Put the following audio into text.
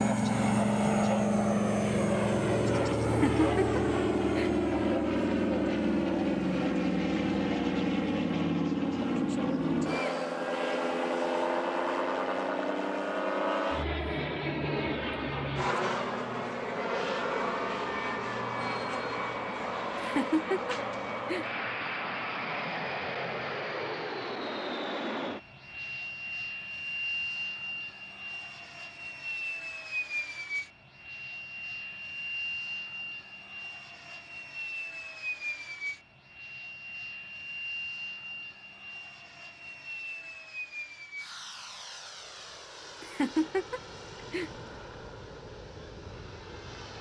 (no speech)